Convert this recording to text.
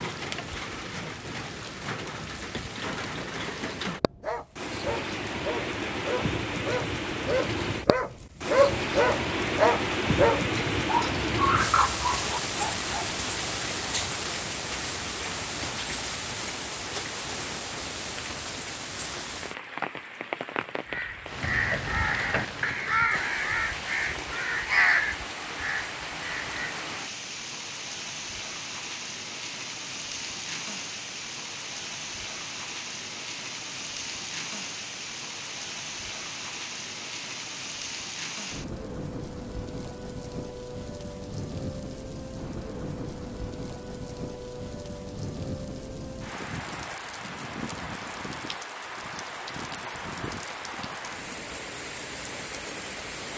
(no speech)